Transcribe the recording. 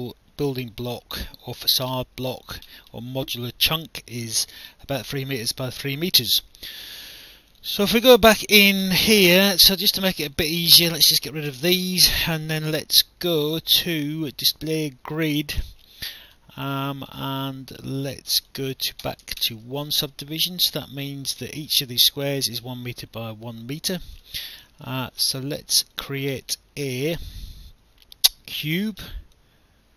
building block or facade block or modular chunk is about 3 meters by 3 meters. So if we go back in here, so just to make it a bit easier, let's just get rid of these and then let's go to display grid, and let's go back to one subdivision. So that means that each of these squares is 1 meter by 1 meter. So let's create a cube.